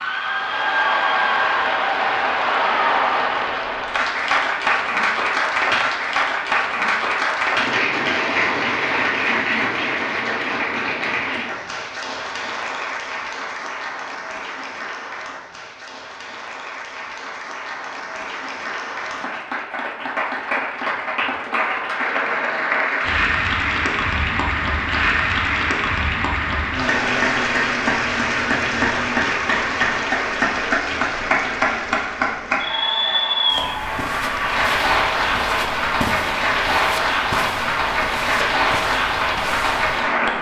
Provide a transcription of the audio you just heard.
(no speech)